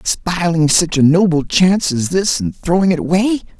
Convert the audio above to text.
Spoiling such a noble chance as this and throwing it away?